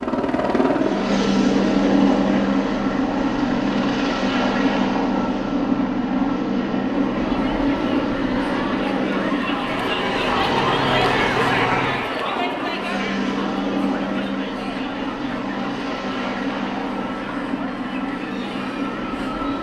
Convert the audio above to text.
(no speech)